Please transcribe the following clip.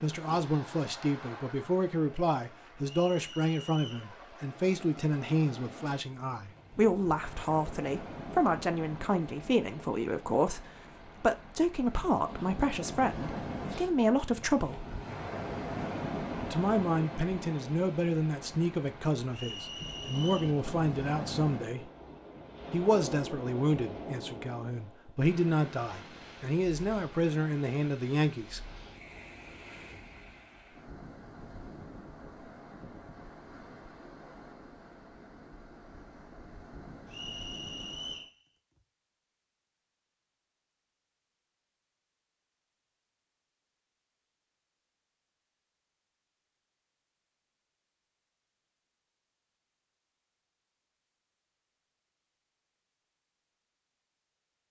Mr. Osborne flushed deeply, but before he could reply, his daughter sprang in front of him and faced Lieutenant Haines with flashing eye. We all laughed heartily, from our genuine kindly feeling for you, of course. But joking apart, my precious friend, you've given me a lot of trouble. To my mind, Pennington is no better than that sneak of a cousin of his, and Morgan will find it out someday. He was desperately wounded, answered Calhoun, but he did not die, and he is now a prisoner in the hand of the Yankees.